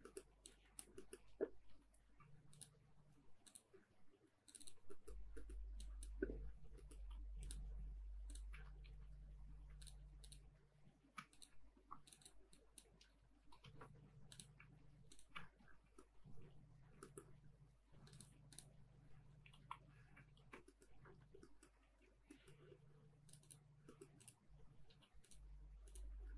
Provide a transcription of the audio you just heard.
(no speech)